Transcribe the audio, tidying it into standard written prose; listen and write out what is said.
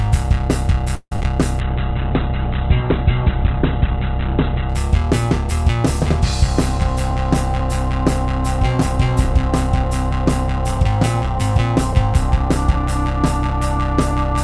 (no speech)